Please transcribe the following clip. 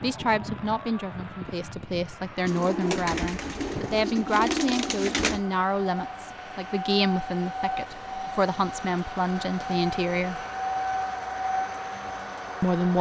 These tribes have not been driven from place to place like their northern brethren, but they have been gradually enclosed within narrow limits, like the game within the thicket, before the huntsmen plunge into the interior. More than